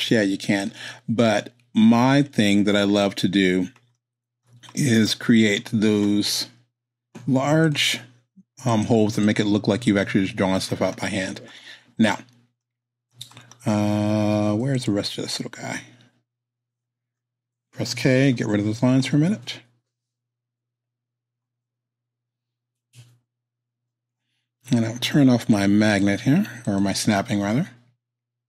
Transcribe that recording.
Yeah, you can. But my thing that I love to do is create those large holes that make it look like you've actually just drawn stuff out by hand. Now, where's the rest of this little guy? Press K, get rid of those lines for a minute. And I'll turn off my magnet here, or my snapping rather.